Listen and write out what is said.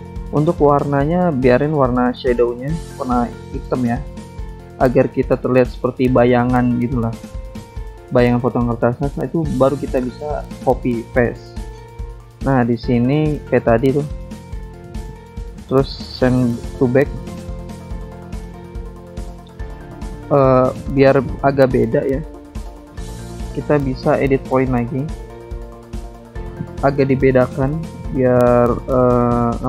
Untuk warnanya biarin warna shadownya warna hitam ya, agar kita terlihat seperti bayangan gitulah, bayangan potongan kertasnya. Setelah itu baru kita bisa copy paste. Nah di sini kayak tadi tuh, terus send to back. Biar agak beda ya, kita bisa edit point lagi, agak dibedakan biar